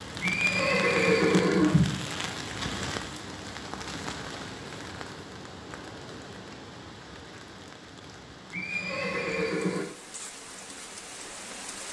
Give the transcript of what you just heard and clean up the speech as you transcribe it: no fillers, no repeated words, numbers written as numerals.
(no speech)